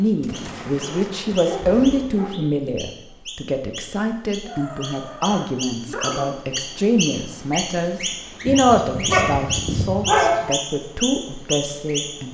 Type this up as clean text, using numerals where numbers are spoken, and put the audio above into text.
niche with which she was only too familiar, to get excited and to have arguments about extraneous matters in order to start thoughts that were too oppressive and